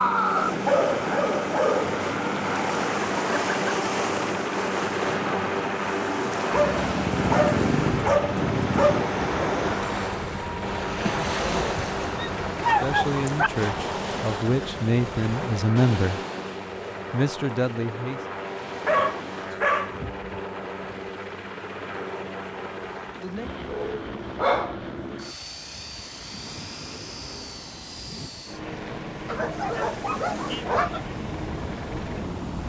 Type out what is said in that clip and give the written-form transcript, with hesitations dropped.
Especially in the church of which Nathan is a member. Mr. Dudley hates.